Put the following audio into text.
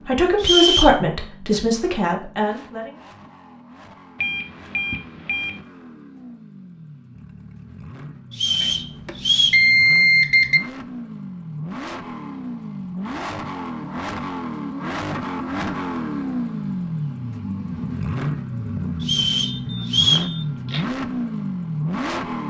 I took him to his apartment, dismissed the cab, and, letting...